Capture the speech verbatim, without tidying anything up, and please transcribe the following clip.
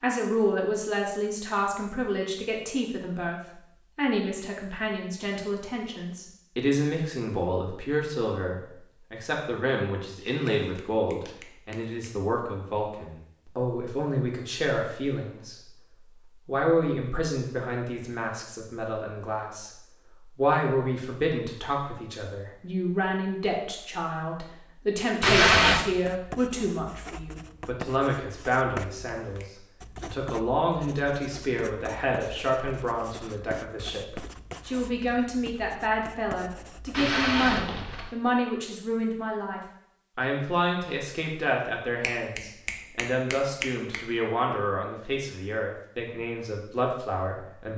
As a rule it was Leslie's task and privilege to get tea for them both. Annie missed her companion's gentle attentions. It is a mixing bowl of pure silver, except the rim, which is inlaid with gold, and it is the work of Vulcan. Oh, if only we could share our feelings! Why were we imprisoned behind these masks of metal and glass? Why were we forbidden to talk with each other? You ran in debt, child. The temptations here were too much for you. But Telemachus bound on his sandals, and took a long and doughty spear with a head of sharpened bronze from the deck of the ship. She will be going to meet that bad fellow, to give him money, the money which has ruined my life. I am flying to escape death at their hands, and am thus doomed to be a wanderer on the face of the earth. Nicknames of Bloodflower and